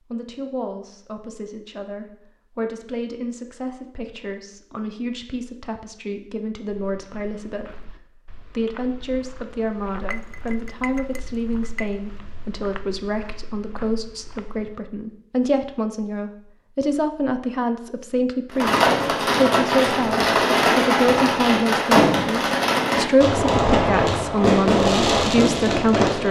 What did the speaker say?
On the two walls, opposite each other, were displayed in successive pictures on a huge piece of tapestry given to the Lords by Elizabeth, the adventures of the Armada from the time of its leaving Spain until it was wrecked on the coasts of Great Britain. And yet, Monseigneur, it is often at the hands of saintly priests, such as yourself, that the broken time has been. Strokes of the pickaxe on the monument produce their counter